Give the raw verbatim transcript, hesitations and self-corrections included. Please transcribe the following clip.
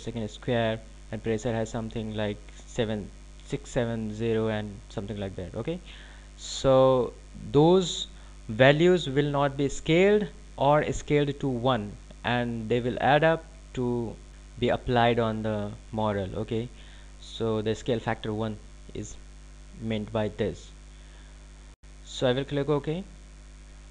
second square, and pressure has something like seven six seven zero and something like that. Okay, so those values will not be scaled or scaled to one, and they will add up to be applied on the model. Okay, so the scale factor one is meant by this. So I will click OK.